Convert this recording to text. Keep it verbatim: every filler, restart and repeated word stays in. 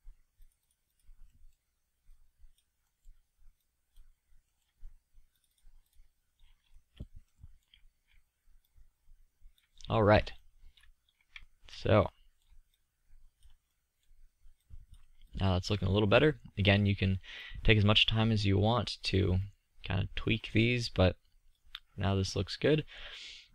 All right. So now that's looking a little better. Again, you can take as much time as you want to kind of tweak these, but now this looks good.